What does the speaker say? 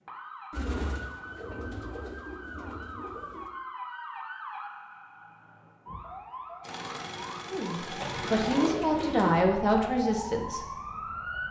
But he was about to die without resistance.